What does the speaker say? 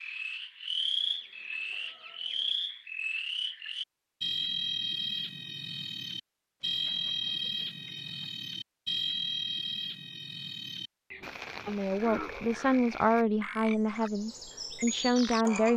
Well, the sun was already high in the heavens and shone down very